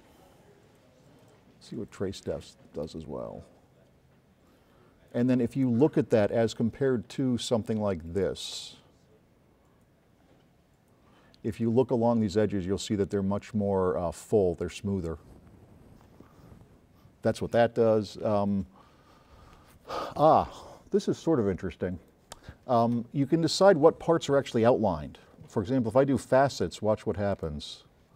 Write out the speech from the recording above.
See what trace depth does as well. And then if you look at that as compared to something like this, if you look along these edges, you'll see that they're much more full, they're smoother. That's what that does. This is sort of interesting. You can decide what parts are actually outlined. For example, if I do facets, watch what happens.